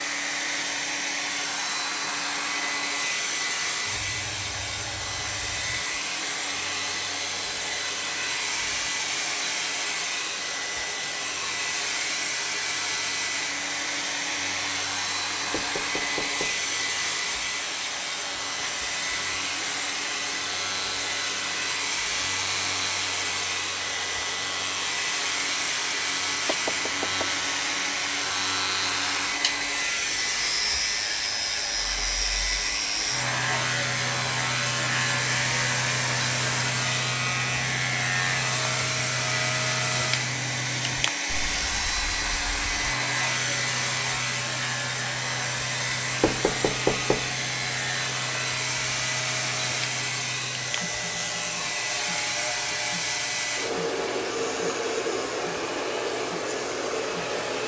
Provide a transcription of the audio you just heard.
(no speech)